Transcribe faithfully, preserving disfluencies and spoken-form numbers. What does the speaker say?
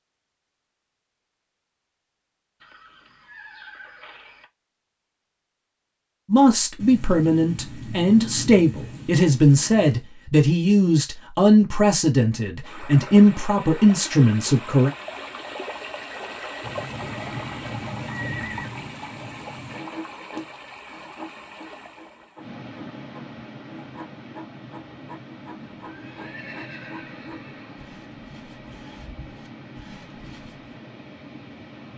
must be permanent and stable. It has been said that he used unprecedented and improper instruments of correction.